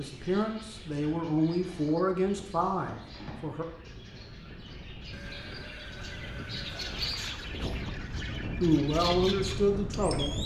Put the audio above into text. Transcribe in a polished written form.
This appearance, they were only 4 against 5 for her, who well understood the trouble